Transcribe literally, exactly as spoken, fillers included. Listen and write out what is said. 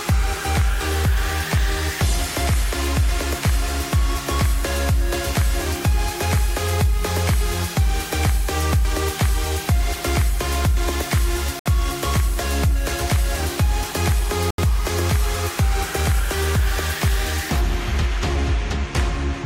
(no speech)